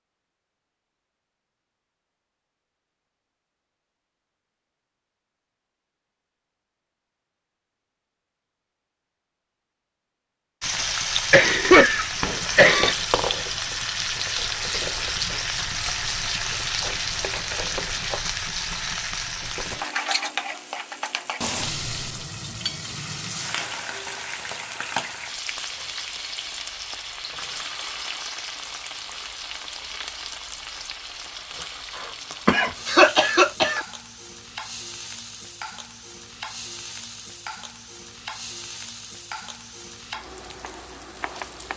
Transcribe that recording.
(no speech)